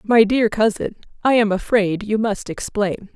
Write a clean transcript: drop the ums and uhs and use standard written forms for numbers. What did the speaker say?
My dear cousin, I am afraid you must explain.